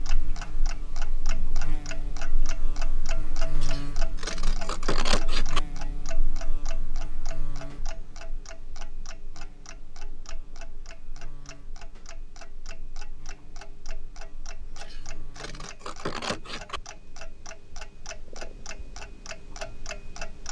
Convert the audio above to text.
(no speech)